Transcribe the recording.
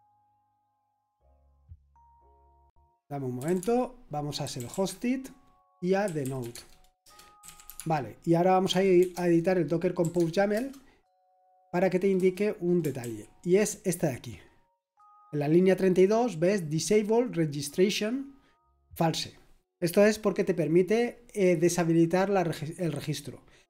Dame un momento, vamos a self-hosted y a the node. Vale, y ahora vamos a ir a editar el Docker Compose YAML para que te indique un detalle. Y es esta de aquí. En la línea 32 ves Disable Registration False. Esto es porque te permite deshabilitar el registro.